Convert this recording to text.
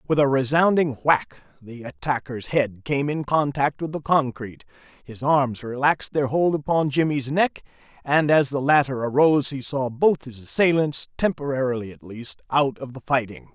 With a resounding whack, the attacker's head came in contact with the concrete. His arms relaxed their hold upon Jimmy's neck, and as the latter arose he saw both his assailants, temporarily at least, out of the fighting.